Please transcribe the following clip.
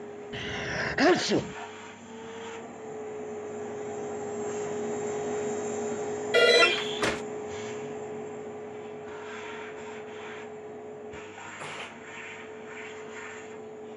Achoo!